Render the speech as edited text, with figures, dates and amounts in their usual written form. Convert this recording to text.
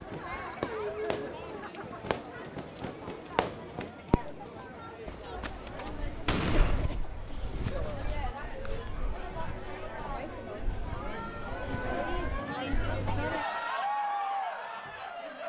(no speech)